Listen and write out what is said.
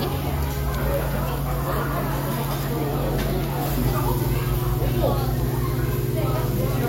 (no speech)